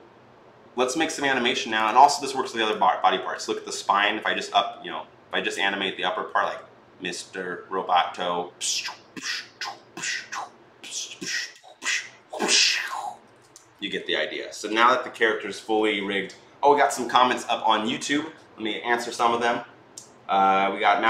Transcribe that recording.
Let's make some animation now, and also this works with the other body parts. Look at the spine. If I just if I just animate the upper part like Mr. Roboto. You get the idea. So now that the character is fully rigged, oh, we got some comments up on YouTube. Let me answer some of them. We got